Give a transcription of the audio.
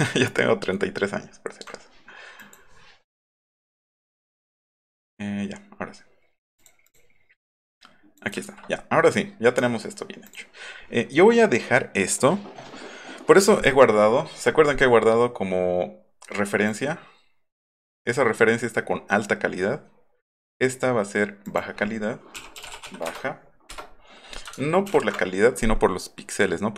Yo tengo 33 años, por si acaso. Ya, ahora sí. Aquí está, ya, ahora sí, ya tenemos esto bien hecho. Yo voy a dejar esto. Por eso he guardado, ¿se acuerdan que he guardado como referencia? Esa referencia está con alta calidad. Esta va a ser baja calidad. Baja. No por la calidad, sino por los píxeles, ¿no?